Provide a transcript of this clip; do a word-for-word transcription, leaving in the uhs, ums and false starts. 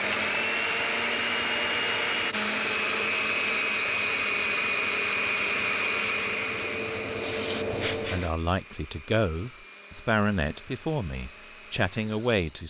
and are likely to go, with Baronet before me, chatting away to